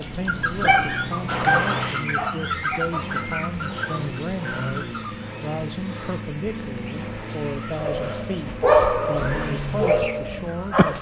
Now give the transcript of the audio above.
seemed to look with consternation as if he gazed upon the strange rampart rising perpendicularly for 1,000 feet from where he placed the shore of